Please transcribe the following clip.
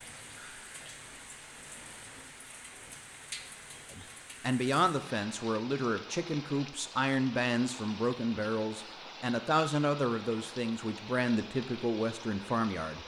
And beyond the fence were a litter of chicken coops, iron bands from broken barrels, and 1,000 other of those things which brand the typical Western farmyard.